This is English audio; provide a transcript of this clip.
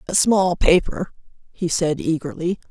"A small paper," he said eagerly.